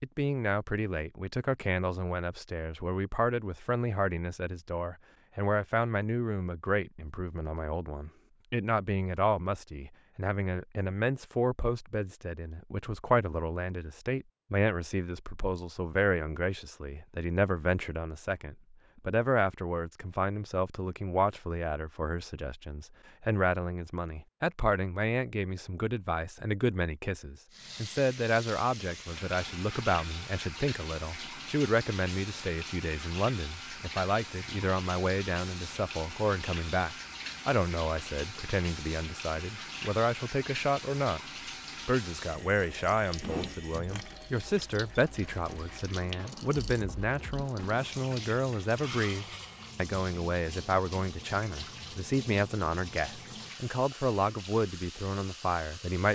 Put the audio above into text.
It being now pretty late, we took our candles and went upstairs, where we parted with friendly heartiness at his door, and where I found my new room a great improvement on my old one, it not being at all musty, and having an immense 4-post bedstead in it, which was quite a little landed estate. My aunt received this proposal so very ungraciously that he never ventured on a second, but ever afterwards confined himself to looking watchfully at her for her suggestions, and rattling his money. At parting, my aunt gave me some good advice and a good many kisses, and said that as her object was that I should look about me and should think a little, she would recommend me to stay a few days in London, if I liked it, either on my way down into Suffolk or in coming back. I don't know, I said, pretending to be undecided, whether I shall take a shot or not. Birds has got very shy, I'm told, said William. Your sister, Betsy Trotwood, said my aunt, would have been as natural and rational a girl as ever breathed. I going away as if I were going to China, received me as an honored guest, and called for a log of wood to be thrown on the fire, that he might